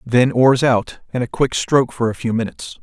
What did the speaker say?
then oars out and a quick stroke for a few minutes.